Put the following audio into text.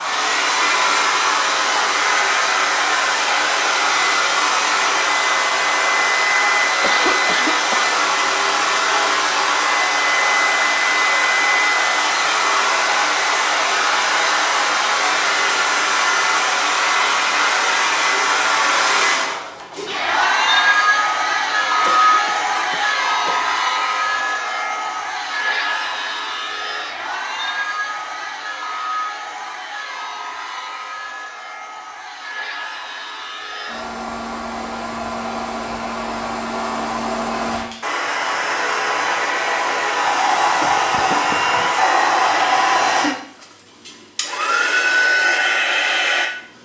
(no speech)